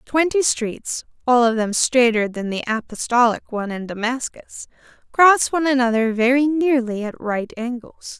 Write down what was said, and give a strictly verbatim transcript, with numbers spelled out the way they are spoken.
Twenty streets, all of them straighter than the apostolic one in Damascus, cross one another very nearly at right angles.